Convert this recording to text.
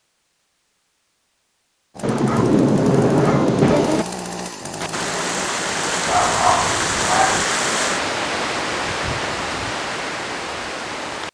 (no speech)